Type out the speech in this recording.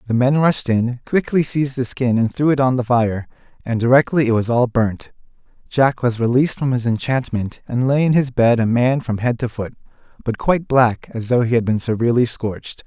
The men rushed in, quickly seized the skin and threw it on the fire, and directly it was all burnt. Jack was released from his enchantment and lay in his bed a man from head to foot, but quite black as though he had been severely scorched.